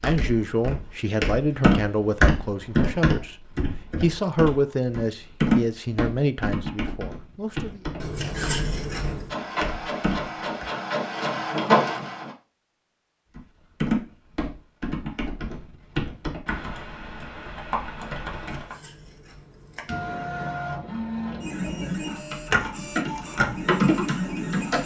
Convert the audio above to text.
As usual, she had lighted her candle without closing her shutters. He saw her within as he had seen her many times before.